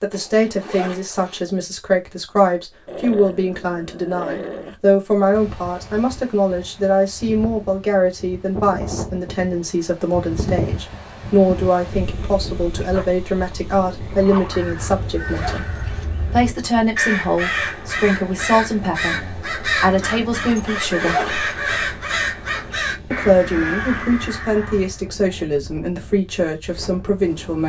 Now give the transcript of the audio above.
That the state of things is such as Mrs. Craik describes, few will be inclined to deny, though for my own part I must acknowledge that I see more vulgarity than vice in the tendencies of the modern stage, nor do I think it possible to elevate dramatic art by limiting its subject matter. Place the turnips in whole, sprinkle with salt and pepper, add a tablespoonful of sugar. A clergyman who preaches pantheistic socialism in the Free Church of some provincial